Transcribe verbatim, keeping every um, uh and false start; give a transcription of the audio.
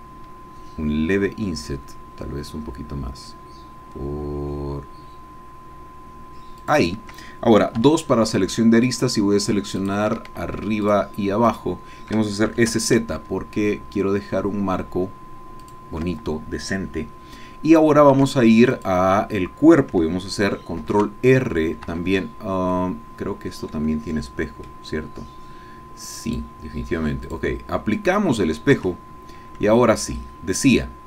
un leve inset, tal vez un poquito más, por ahí. Ahora, dos para selección de aristas y voy a seleccionar arriba y abajo. Vamos a hacer S Z porque quiero dejar un marco bonito, decente. Y ahora vamos a ir a el cuerpo y vamos a hacer control R también. Uh, creo que esto también tiene espejo, ¿cierto? Sí, definitivamente. Ok, aplicamos el espejo y ahora sí, decía,